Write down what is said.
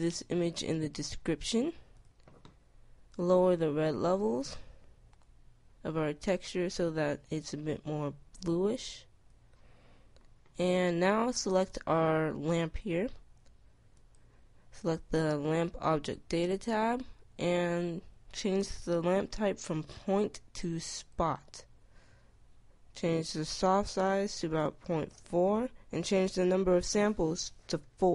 this image in the description, lower the red levels of our texture so that it's a bit more bluish. And now select our lamp here. Select the lamp object data tab and change the lamp type from point to spot. Change the soft size to about 0.4 and change the number of samples to 4.